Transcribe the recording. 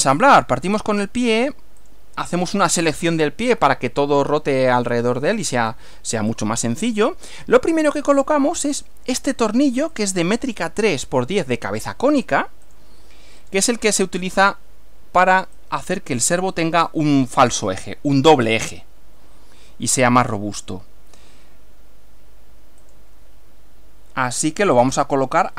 ensamblar. Partimos con el pie, hacemos una selección del pie para que todo rote alrededor de él y sea mucho más sencillo. Lo primero que colocamos es este tornillo, que es de métrica 3×10 de cabeza cónica, que es el que se utiliza para hacer que el servo tenga un falso eje, un doble eje, y sea más robusto. Así que lo vamos a colocar